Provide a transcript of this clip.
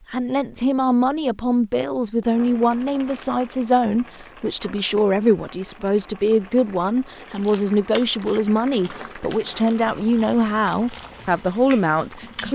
and lent him our money upon bills with only one name besides his own, which to be sure everybody supposed to be a good one, and was as negotiable as money, but which turned out you know how. Have the whole amount